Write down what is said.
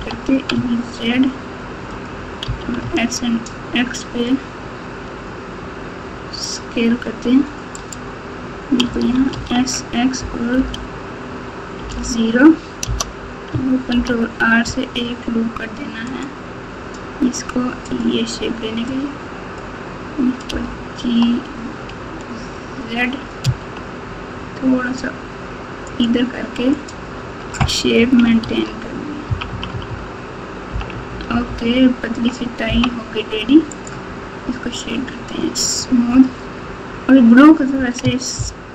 करके इन्हें Z और X पे स्केल करते हैं। देखो यहाँ SX और 0 और कंट्रोल R से एक लूप कर देना है इसको ये शेप देने के लिए। GZ थोड़ा सा इधर करके शेप मेंटेन करनी है। ओके, पतली सी टाई हो गई रेडी। इसको शेड करते हैं स्मूथ और ग्रो का तो वैसे